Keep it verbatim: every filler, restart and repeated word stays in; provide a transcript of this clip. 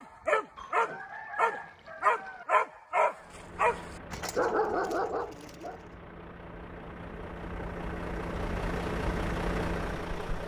(no speech)